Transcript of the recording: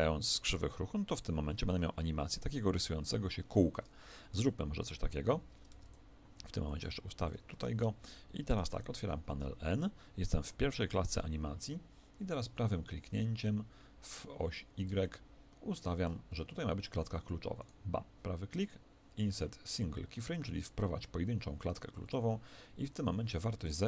z krzywych ruchu, no to w tym momencie będę miał animację takiego rysującego się kółka. Zróbmy może coś takiego. W tym momencie jeszcze ustawię tutaj go. I teraz tak, otwieram panel N. Jestem w pierwszej klatce animacji. I teraz prawym kliknięciem w oś Y ustawiam, że tutaj ma być klatka kluczowa. Bam, prawy klik, Insert Single Keyframe, czyli wprowadź pojedynczą klatkę kluczową i w tym momencie wartość 0